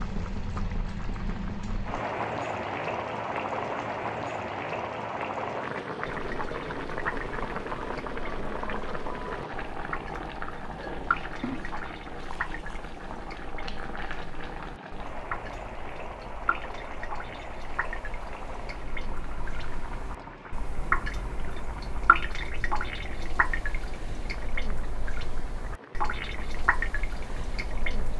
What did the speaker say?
(no speech)